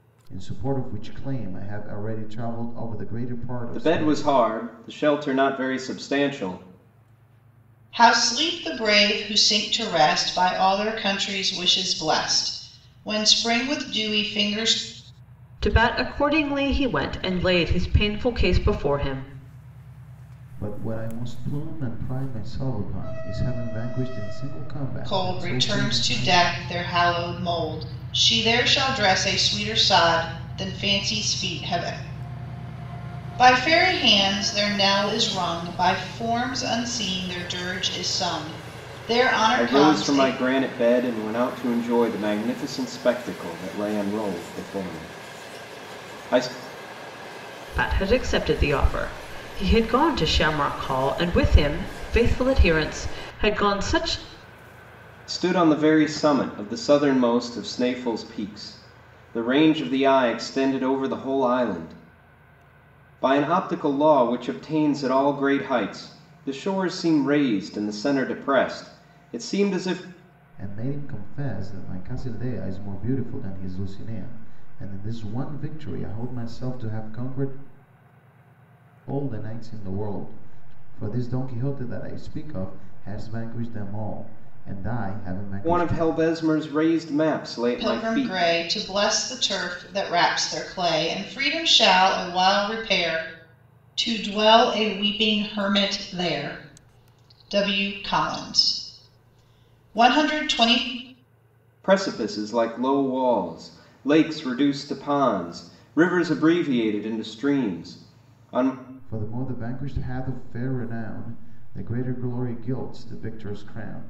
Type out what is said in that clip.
in support of which claim I have already traveled over the greater part of the bed was hard, the shelter not very substantial. How sleep the brave who sink to rest by all their country's wishes blessed, when spring with dewy fingers. Tibet accordingly he went and laid his painful case before him. But what I most plume and pride myself upon is having vanquished in single combat. Cold returns to deck their hallowed mold. She there shall dress a sweeter sod than fancy's feet have ever. By fairy hands their knell is rung, by forms unseen their dirge is sung. Their honor comes. I rose from my granite bed and went out to enjoy the magnificent spectacle that lay unrolled before me. Pat had accepted the offer. He had gone to Shamrock Hall, and with him, faithful adherents, had gone such... Stood on the very summit of the southernmost of Snæfell's peaks. The range of the eye extended over the whole island. By an optical law which obtains at all great heights, the shores seemed raised and the center depressed. It seemed as if... And made him confess that my Casildea is more beautiful than his Dulcinea, and in this one victory I hold myself to have conquered all the knights in the world. For this Don Quixote that I speak of has vanquished them all, and I, having vanquished one of Helbesmer's raised maps lay at my feet. Pilgrim gray, to bless the turf that wraps their clay, and freedom shall a while repair, to dwell a weeping hermit there. W. Collins. 120 Precipices like low walls, lakes reduced to ponds, rivers abbreviated into streams. For the more the vanquished hath of fair renown, the greater glory gilds the victor's crown.